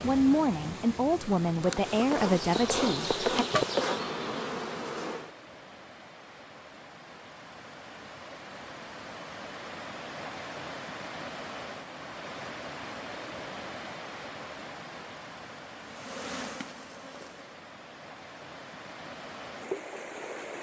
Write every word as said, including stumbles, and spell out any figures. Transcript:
One morning, an old woman with the air of a devotee